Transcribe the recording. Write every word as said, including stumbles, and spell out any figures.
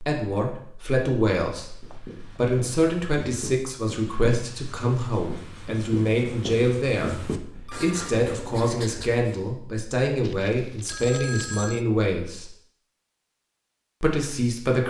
Edward fled to Wales, but in thirteen twenty-six was requested to come home and remain in jail there, instead of causing a scandal by staying away and spending his money in Wales. But is seized by the